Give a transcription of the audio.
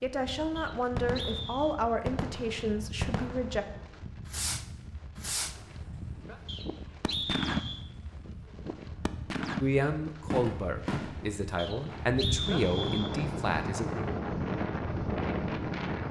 Yet I shall not wonder if all our invitations should be rejected. Guillaume Kohlberg is the title, and the trio in D-flat is a